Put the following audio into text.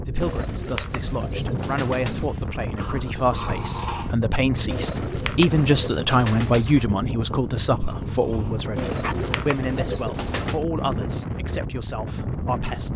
The pilgrims, thus dislodged, ran away athwart the plain at pretty fast pace, and the pain ceased, even just at the time when by Eudemon he was called to supper, for all was ready. Women in this world, for all others, except yourself, are pests.